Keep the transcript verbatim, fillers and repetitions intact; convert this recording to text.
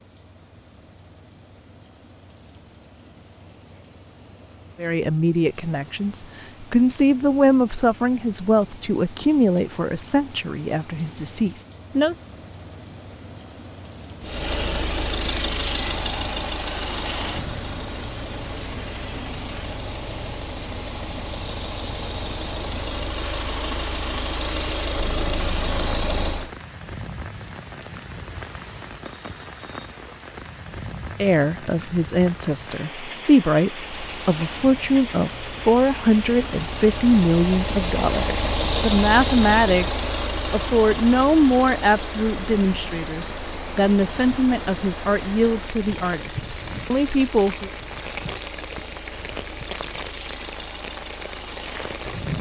very immediate connections, conceived the whim of suffering his wealth to accumulate for a century after his decease. No heir of his ancestor, Seabright, of a fortune of four hundred fifty millions of dollars. The mathematics afford no more absolute demonstrators than the sentiment of his art yields to the artist. Only people who